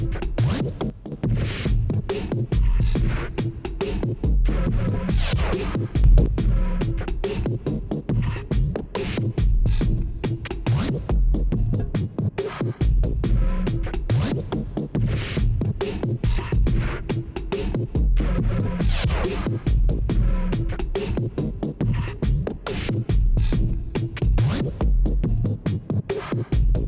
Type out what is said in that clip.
(no speech)